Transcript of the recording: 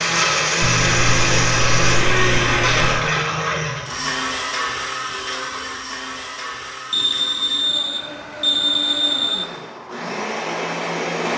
(no speech)